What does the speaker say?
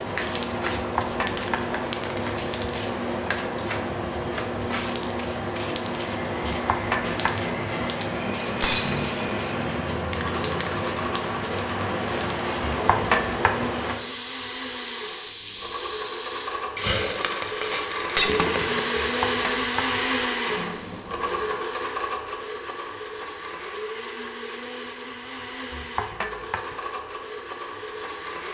(no speech)